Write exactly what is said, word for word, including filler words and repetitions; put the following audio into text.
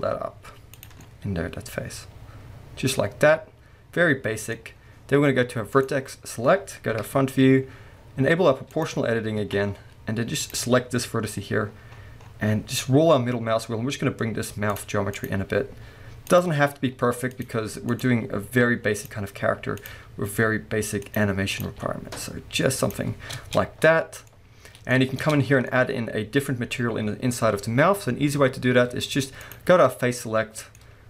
that up in there, that face. Just like that, very basic. Then we're gonna go to our vertex select, go to our front view, enable our proportional editing again, and then just select this vertex here and just roll our middle mouse wheel, and we're just gonna bring this mouth geometry in a bit. Doesn't have to be perfect because we're doing a very basic kind of character with very basic animation requirements. So just something like that. And you can come in here and add in a different material in the inside of the mouth. So an easy way to do that is just go to our face select,